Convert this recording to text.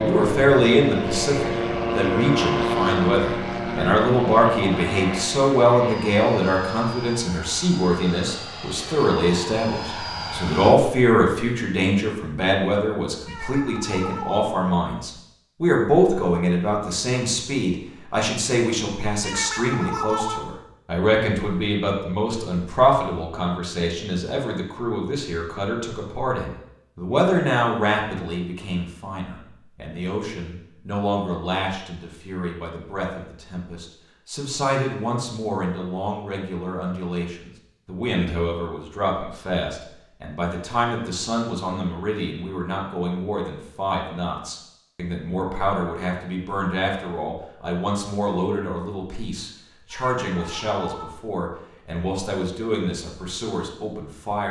We were fairly in the Pacific, the region of fine weather, and our little barkie had behaved so well in the gale that our confidence in her seaworthiness was thoroughly established, so that all fear of future danger from bad weather was completely taken off our minds. We are both going at about the same speed. I should say we shall pass extremely close to her. I reckon 'twould be about the most unprofitable conversation as ever the crew of this here cutter took a part in. The weather now rapidly became finer, and the ocean, no longer lashed into fury by the breath of the tempest, subsided once more into long regular undulations. The wind, however, was dropping fast, and by the time that the sun was on the meridian we were not going more than 5 knots. Thinking that more powder would have to be burned after all, I once more loaded our little piece, charging with shell as before, and whilst I was doing this our pursuers opened fire